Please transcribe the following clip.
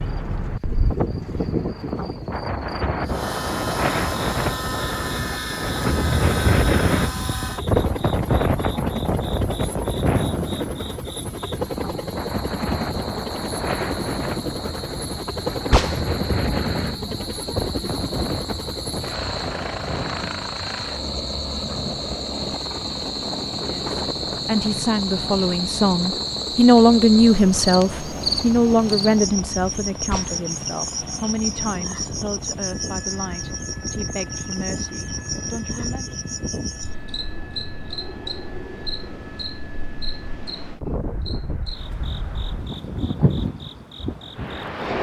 And he sang the following song. He no longer knew himself. He no longer rendered himself an account of himself. How many times, held to earth by the light, that he begged for mercy. Don't you remember?